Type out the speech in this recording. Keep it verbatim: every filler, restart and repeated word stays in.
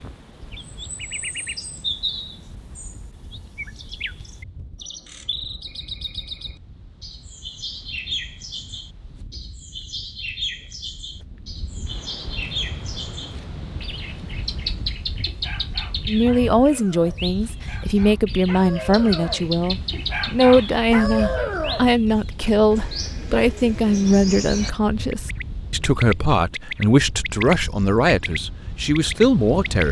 You nearly always enjoy things, if you make up your mind firmly that you will. No, Diana, I am not killed, but I think I am rendered unconscious. She took her part and wished to rush on the rioters. She was still more terrified.